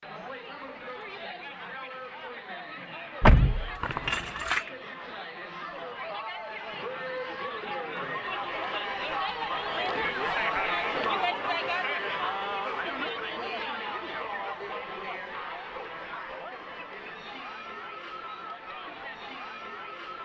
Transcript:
(no speech)